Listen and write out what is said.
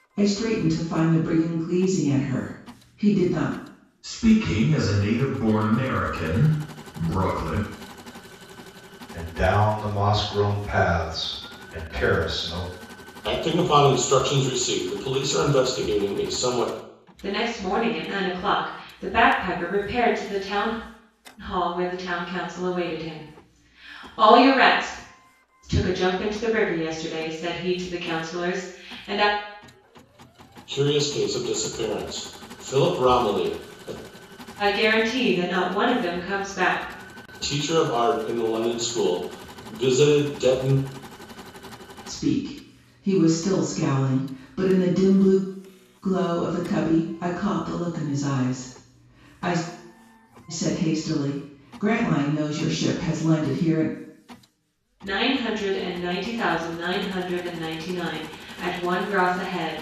I straightened to find the brigand gazing at her. He did not. Speaking as a native-born American, Brooklyn. And down the moss-grown paths in Paris, no. Acting upon instructions received, the police are investigating a somewhat... The next morning at 9 o'clock, the backpacker repaired to the town hall where the town council awaited him. All your rats took a jump into the river yesterday, said he to the councilors, and I... Curious case of disappearance. Philip Romilly. I guarantee that not one of them comes back. Teacher of art in the London school. Visited Detton. Speak. He was still scowling, but in the dim blue glow of the cubby, I caught the look in his eyes. I said hastily, Grantline knows your ship has landed here at 990,999 at 1 gross ahead.